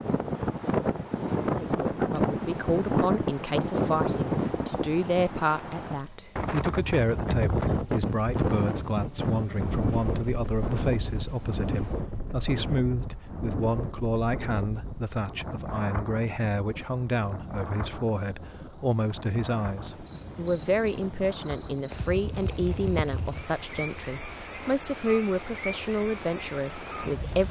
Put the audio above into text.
but would be called upon in case of fighting to do their part at that. He took a chair at the table, his bright bird's glance wandering from one to the other of the faces opposite him, as he smoothed with one claw-like hand the thatch of iron-grey hair which hung down over his forehead almost to his eyes. Who were very impertinent in the free and easy manner of such gentry, most of whom were professional adventurers, with every